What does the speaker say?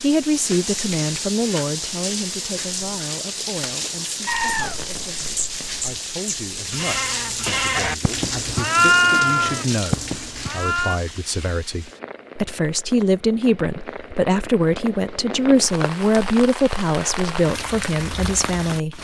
He had received a command from the Lord telling him to take a vial of oil and seek the house of Jesse. I told you as much, Mr. Daniel, as it is fit that you should know, I replied with severity. At first he lived in Hebron, but afterward he went to Jerusalem, where a beautiful palace was built for him and his family.